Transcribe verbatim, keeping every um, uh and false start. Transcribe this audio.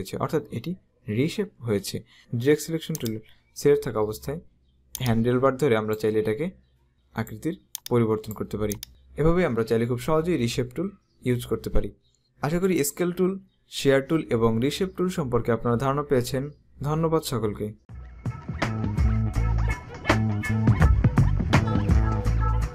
হয়েছে, অর্থাৎ এটি রিশেপ হয়েছে। ডিরেক্ট সিলেকশন টুল সিলেক্ট থাকা অবস্থায় হ্যান্ডেল বার ধরে আমরা চাইলে এটাকে আকৃতির পরিবর্তন করতে পারি। এভাবে আমরা চাইলে খুব সহজেই রিশেপ টুল ইউজ করতে পারি। আশা করি স্কেল টুল, শেয়ার টুল এবং রিশেপ টুল সম্পর্কে আপনারা ধারণা পেয়েছেন। ধন্যবাদ সকলকে।